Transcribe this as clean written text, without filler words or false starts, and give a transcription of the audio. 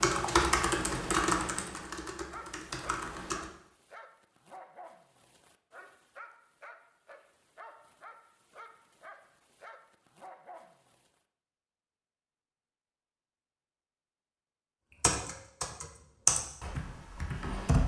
(no speech)